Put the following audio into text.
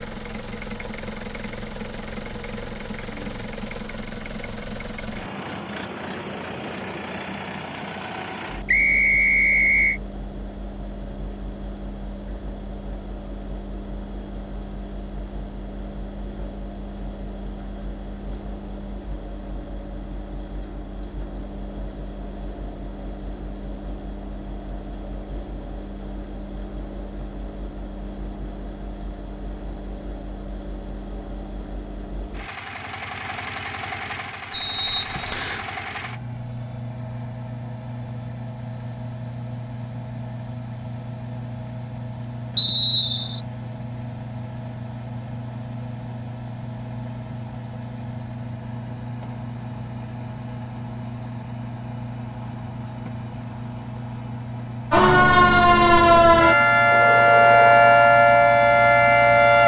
(no speech)